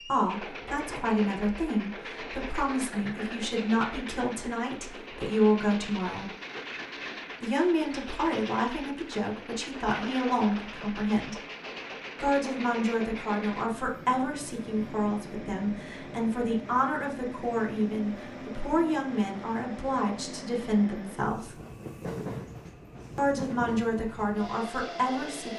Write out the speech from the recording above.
Ah, that's quite another thing. But promise me that you should not be killed tonight, that you will go tomorrow." The young man departed, laughing at the joke which he thought he alone could comprehend. "Guards of Monsieur the Cardinal are forever seeking quarrels with them, and for the honor of the corps even, the poor young men are obliged to defend themselves. Guards of Monsieur the Cardinal are forever seeking